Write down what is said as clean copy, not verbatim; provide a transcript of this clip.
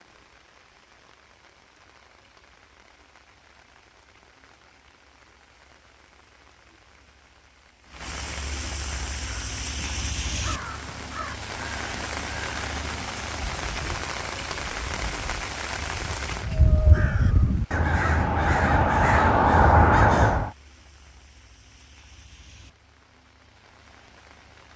(no speech)